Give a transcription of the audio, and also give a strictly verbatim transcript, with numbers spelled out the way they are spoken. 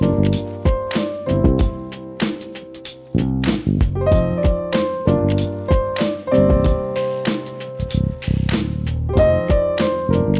(no speech)